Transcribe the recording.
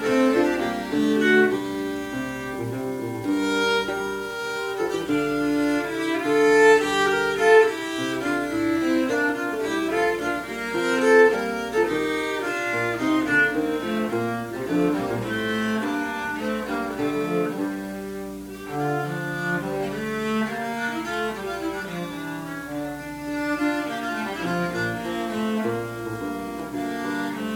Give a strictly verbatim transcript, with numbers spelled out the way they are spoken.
(no speech)